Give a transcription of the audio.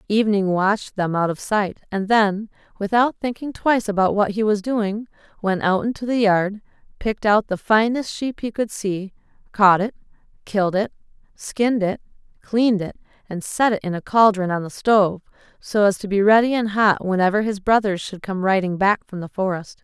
Evening watched them out of sight, and then, without thinking twice about what he was doing, went out into the yard, picked out the finest sheep he could see, caught it, killed it, skinned it, cleaned it, and set it in a cauldron on the stove, so as to be ready and hot whenever his brothers should come riding back from the forest.